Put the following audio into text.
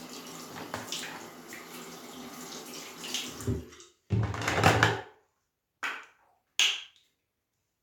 (no speech)